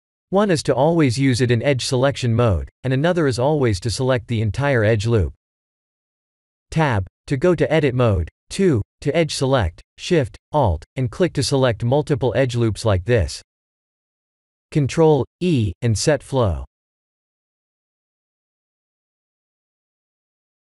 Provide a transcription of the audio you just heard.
One is to always use it in edge selection mode, and another is always to select the entire edge loop. Tab, to go to edit mode. 2, to edge select, Shift, Alt, and click to select multiple edge loops like this. Ctrl, E, and set flow.